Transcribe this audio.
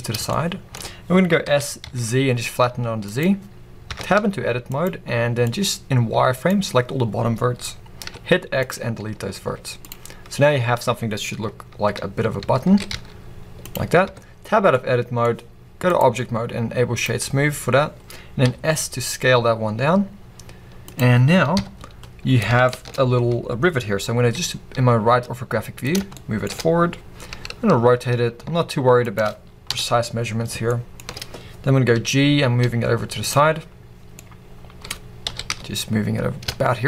to the side. And we're going to go SZ and just flatten it onto Z. Tab into edit mode and then just in wireframe select all the bottom verts. Hit X and delete those verts. So now you have something that should look like a bit of a button, like that. Tab out of edit mode, go to object mode and enable shade smooth for that. And then S to scale that one down. And now you have a little rivet here. So I'm going to just, in my right orthographic view, move it forward. I'm going to rotate it. I'm not too worried about precise measurements here. Then I'm going to go G, I'm moving it over to the side. Just moving it about here.